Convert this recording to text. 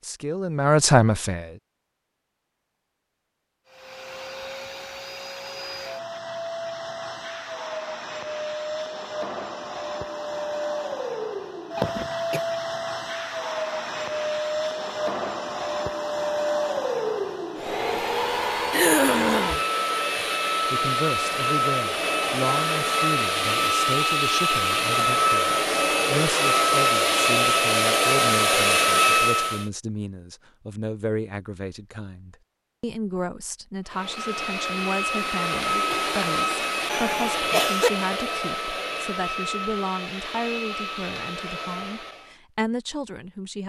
Skill in maritime affairs. We conversed every day, long and freely, about the state of the shipping and the doctrine. Merciless arguments seemed to claim ordinary punishment for political misdemeanors of no very aggravated kind. Engrossed, Natasha's attention was her family, that is, her husband, whom she had to keep, so that he should belong entirely to her and to the home, and the children whom she had